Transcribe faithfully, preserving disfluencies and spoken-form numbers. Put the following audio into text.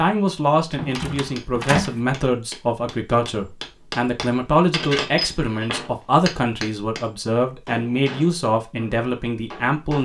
Time was lost in introducing progressive methods of agriculture, and the climatological experiments of other countries were observed and made use of in developing the ample